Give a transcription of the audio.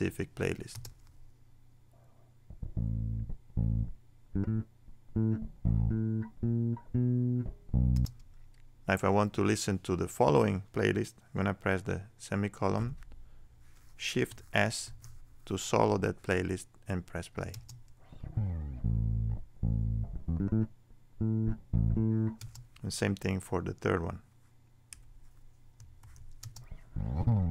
specific playlist. Now if I want to listen to the following playlist, I'm gonna press the semicolon, Shift S to solo that playlist and press play. And same thing for the third one.